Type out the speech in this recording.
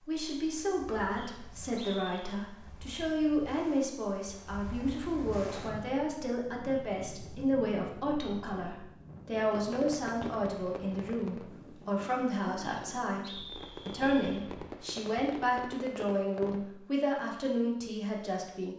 "We should be so glad," said the writer, "to show you and Miss Boyce our beautiful words while they are still at their best in the way of autumn color." There was no sound audible in the room, or from the house outside. Turning, she went back to the drawing-room whither afternoon tea had just been